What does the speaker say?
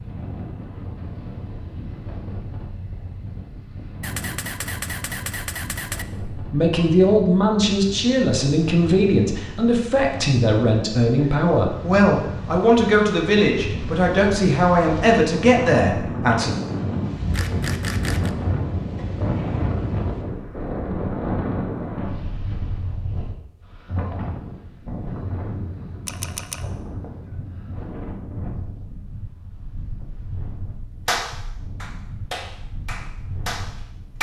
making the old mansions cheerless and inconvenient and affecting their rent-earning power. Well, I want to go to the village, but I don't see how I am ever to get there, Anson.